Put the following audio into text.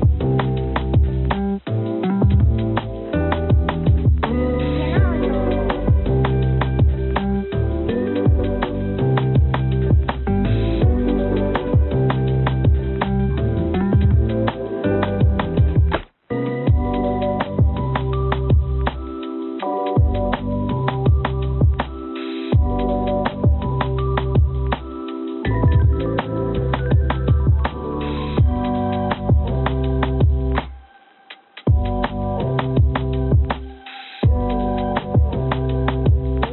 (no speech)